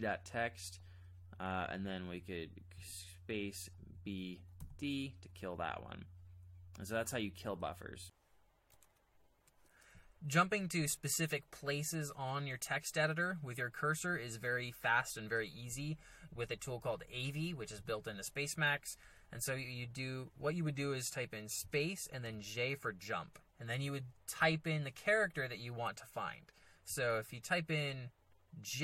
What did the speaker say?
text, and then we could space BD to kill that one. And so that's how you kill buffers. Jumping to specific places on your text editor with your cursor is very fast and very easy with a tool called AV, which is built into SpaceMax. And so what you would do is type in space and then J for jump. And then you would type in the character that you want to find. So if you type in J,